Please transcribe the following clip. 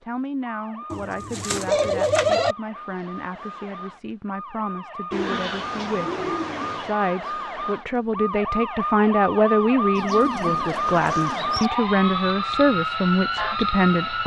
Tell me now what I could do after that speech of my friend and after she had received my promise to do whatever she wished. Besides, what trouble did they take to find out whether we read Wordsworth with gladness, and to render her a service from which depended